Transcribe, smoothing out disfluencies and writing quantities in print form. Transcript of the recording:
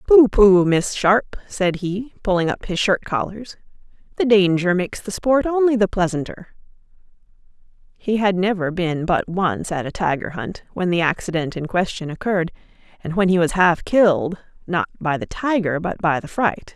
"Pooh-pooh, Miss Sharp," said he, pulling up his shirt collars. "The danger makes the sport only the pleasanter." He had never been but once at a tiger hunt when the accident in question occurred, and when he was half killed, not by the tiger but by the fright.